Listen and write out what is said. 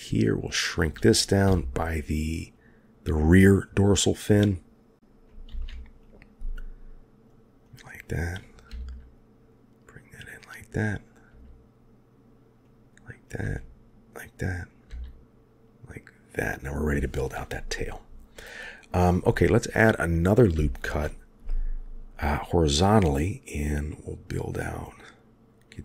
here. We'll shrink this down by the rear dorsal fin. Like that. Bring that in like that. Like that. Like that. Like that. Now we're ready to build out that tail. Okay, let's add another loop cut horizontally, and we'll build out, get